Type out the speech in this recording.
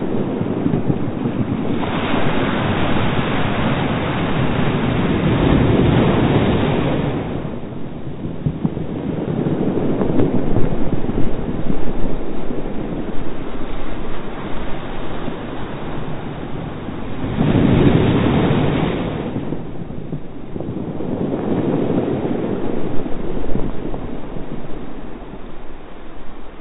(no speech)